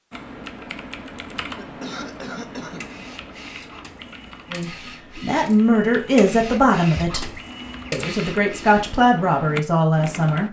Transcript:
That murder is at the bottom of it. Those are the great Scotch plaid robberies all last summer.